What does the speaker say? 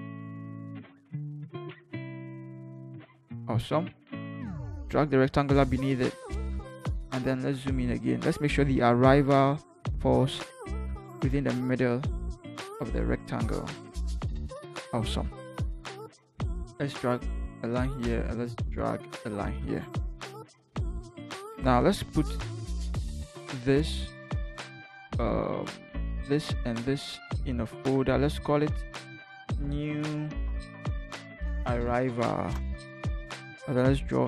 Awesome. Drag the rectangular beneath it, and then let's zoom in again. Let's make sure the arrival falls within the middle of the rectangle. Awesome. Let's drag a line here, and let's drag a line here. Now let's put this this and this in a folder. Let's call it new arrival, and then let's draw